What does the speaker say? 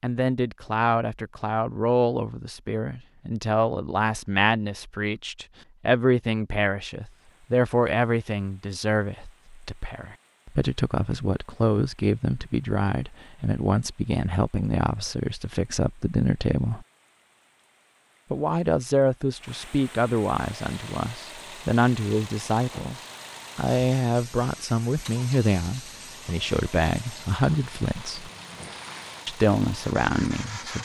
And then did cloud after cloud roll over the spirit, until at last madness preached, everything perisheth, therefore everything deserveth to perish. Petya took off his wet clothes, gave them to be dried, and at once began helping the officers to fix up the dinner table. But why doth Zarathustra speak otherwise unto us than unto his disciples? I have brought some with me. Here they are. And he showed a bag, 100 flints. Stillness around me, so